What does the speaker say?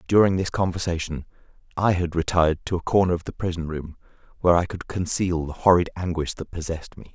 During this conversation, I had retired to a corner of the prison room, where I could conceal the horrid anguish that possessed me.